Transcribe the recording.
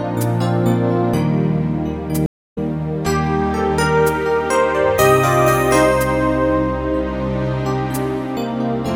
(no speech)